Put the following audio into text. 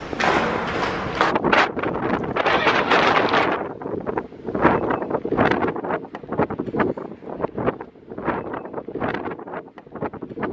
(no speech)